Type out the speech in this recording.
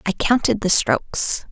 I counted the strokes.